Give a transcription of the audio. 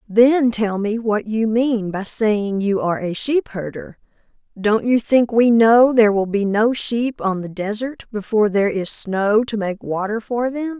Then tell me what you mean by saying you are a sheep herder. Don't you think we know there will be no sheep on the desert before there is snow to make water for them?